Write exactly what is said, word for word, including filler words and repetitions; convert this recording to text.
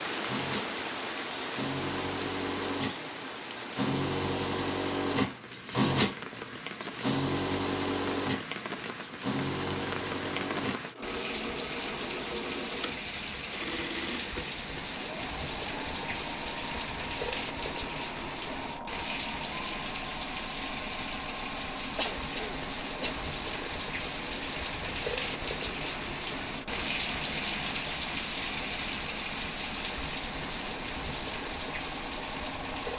(no speech)